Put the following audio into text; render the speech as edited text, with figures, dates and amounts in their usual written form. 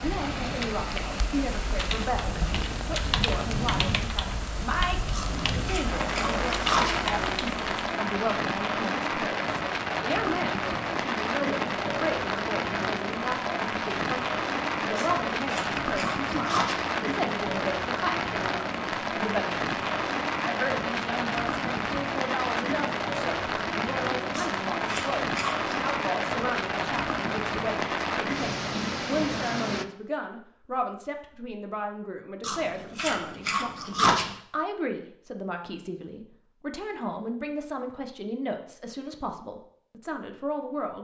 No, I can't really rock it. He has a quick rebel. Door has wide open front. Mike! David, the voice of and bewildered and almost careless. The young man was bewildered, afraid, and bold because he did not want to speak frankly. But Robert managed to curse and smile. He said he wanted a pipe and the benefit. I've heard these young bucks spend $3-4 a dozen or so. And there are over 100 lots of clothes. Outlaws surrounded the chapel and grouped together. It became. When the ceremony was begun, Robin stepped between the bride and groom and declared that the ceremony must continue. I agree, said the Marquise eagerly. Return home and bring the sum in question in notes as soon as possible. It sounded for all the world